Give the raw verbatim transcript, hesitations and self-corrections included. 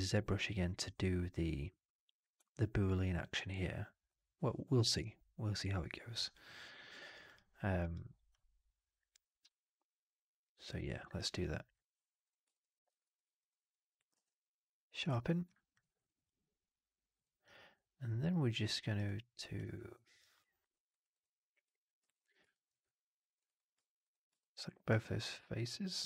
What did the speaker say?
ZBrush again to do the the Boolean action here. Well, we'll see. We'll see how it goes. Um, so yeah, let's do that. Sharpen. And then we're just going to, to select both those faces.